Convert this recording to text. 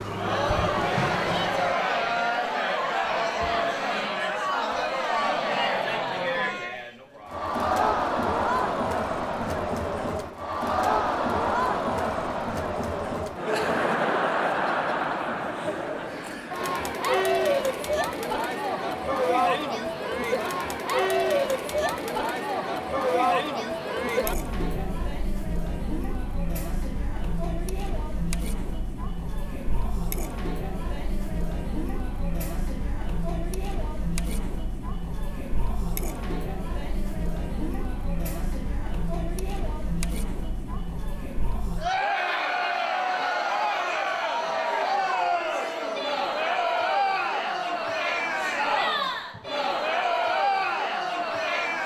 (no speech)